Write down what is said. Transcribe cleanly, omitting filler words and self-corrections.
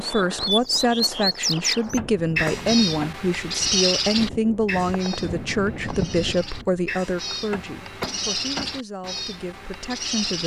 First, what satisfaction should be given by anyone who should steal anything belonging to the church, the bishop, or the other clergy? For he was resolved to give protection to